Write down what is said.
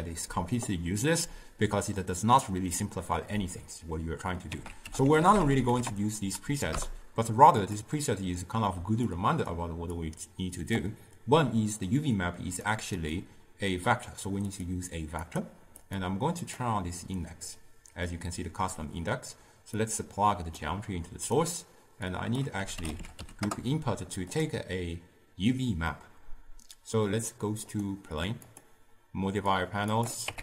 is completely useless because it does not really simplify anything what you're trying to do. So we're not really going to use these presets, but rather this preset is kind of a good reminder about what we need to do. One is the UV map is actually a vector, so we need to use a vector. And I'm going to turn on this index. As you can see, the custom index. So let's plug the geometry into the source. And I need actually group input to take a UV map. So let's go to plane, modifier panels,